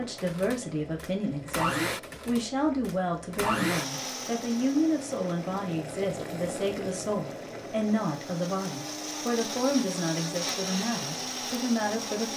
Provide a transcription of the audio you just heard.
Such diversity of opinion exists, we shall do well to bear in mind that the union of soul and body exists for the sake of the soul, and not of the body. For the form does not exist for the matter, but the matter for the